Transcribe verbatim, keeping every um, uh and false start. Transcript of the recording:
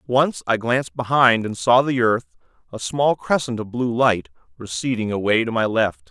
Once I glanced behind and saw the earth, a small crescent of blue light, receding away to my left.